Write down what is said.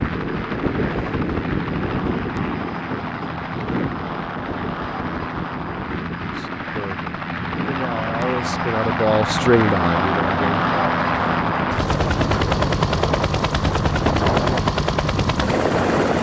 Super. For now, I always spit out a ball straight on. You know what I mean?